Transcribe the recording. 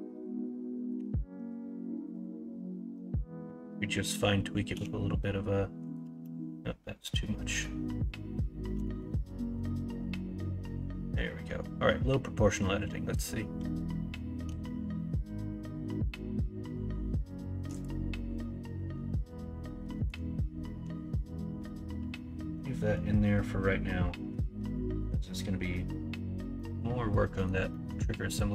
We just fine tweak it with a little bit of a... Oh, that's too much. There we go. All right, low proportional editing. Let's see. Leave that in there for right now. It's just going to be more work on that trigger assembly.